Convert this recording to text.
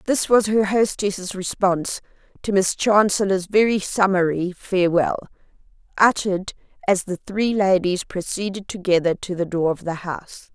This was her hostess's response to Miss Chancellor's very summary farewell, uttered as the three ladies proceeded together to the door of the house.